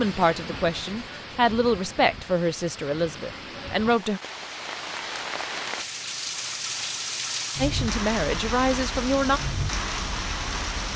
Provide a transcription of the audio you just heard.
part of the question had little respect for her sister Elizabeth, and wrote to her, "Relation to marriage arises from your